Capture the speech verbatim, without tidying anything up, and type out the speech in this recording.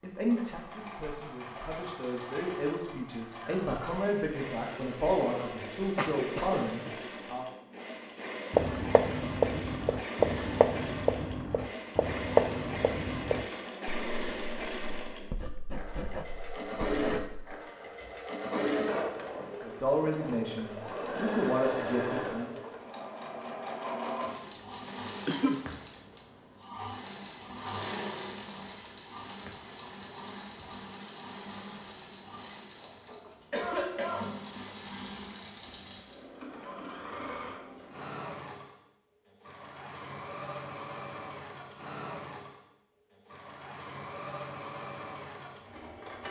If any chatty person were to publish those very able speeches made by Comrade Bickersdyke when a Bolwan of the full-scale Parliament, our a dull resignation, Mister Wallace suggested an